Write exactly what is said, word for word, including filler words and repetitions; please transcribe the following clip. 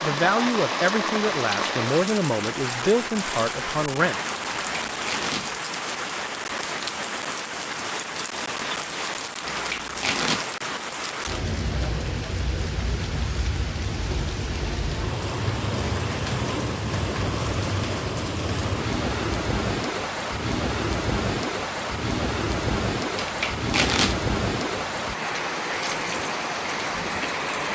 The value of everything that lasts for more than a moment is built in part upon rent.